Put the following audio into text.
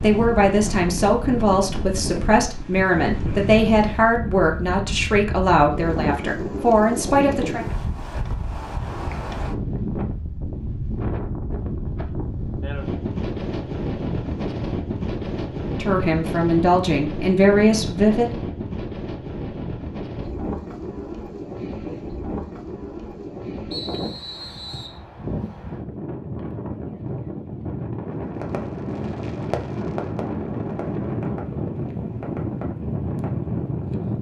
They were by this time so convulsed with suppressed merriment that they had hard work not to shriek aloud their laughter. For, in spite of the traffic... deter him from indulging in various vivid